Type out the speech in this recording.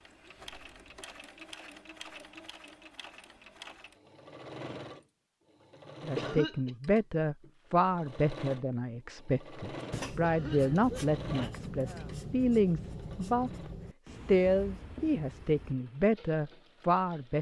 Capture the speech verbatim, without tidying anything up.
Has taken me better, far better than I expected. Bride will not let me express his feelings, but still he has taken me better, far better.